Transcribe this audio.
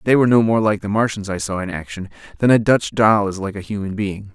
They were no more like the Martians I saw in action than a Dutch doll is like a human being.